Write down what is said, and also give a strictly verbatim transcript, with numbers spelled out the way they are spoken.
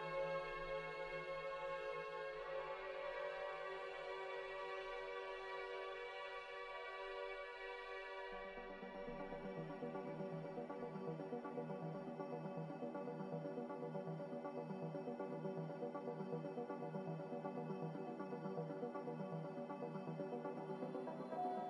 (no speech)